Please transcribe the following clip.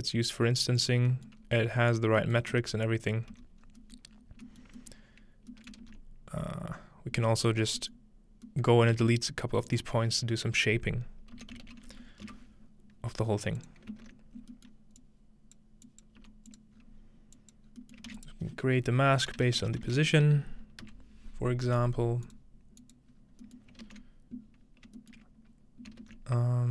It's used for instancing. It has the right metrics and everything. We can also just go and it deletes a couple of these points to do some shaping of the whole thing. Create the mask based on the position, for example.